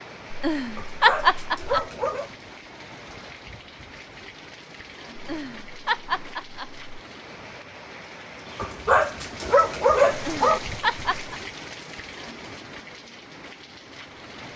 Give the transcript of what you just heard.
(no speech)